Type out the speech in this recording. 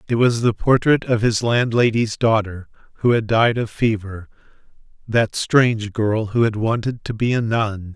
It was the portrait of his landlady's daughter, who had died of fever, that strange girl who had wanted to be a nun